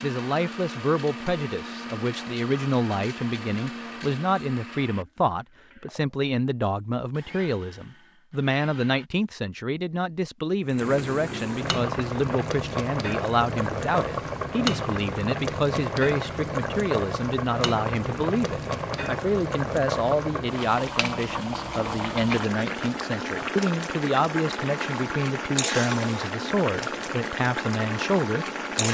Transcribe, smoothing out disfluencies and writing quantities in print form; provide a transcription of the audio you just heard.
It is a lifeless verbal prejudice, of which the original life and beginning was not in the freedom of thought, but simply in the dogma of materialism. The man of the 19th century did not disbelieve in the resurrection because his liberal Christianity allowed him to doubt it. He disbelieved in it because his very strict materialism did not allow him to believe it. I freely confess all the idiotic ambitions of the end of the 19th century, leading to the obvious connection between the two ceremonies of the sword, when it taps a man's shoulder and when